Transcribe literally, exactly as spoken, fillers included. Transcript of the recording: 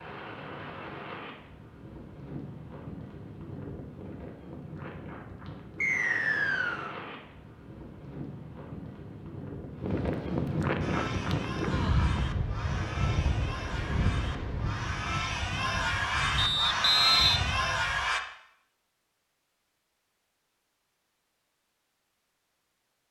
(no speech)